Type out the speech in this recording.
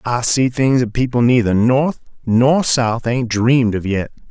I see things that people neither north nor south ain't dreamed of yet.